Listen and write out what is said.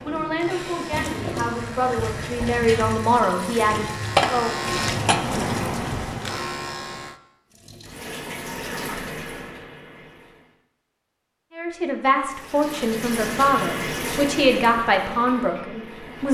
When Orlando told Ganymede how his brother was to be married on the morrow, he added, inherited a vast fortune from her father, which he had got by pawnbroking.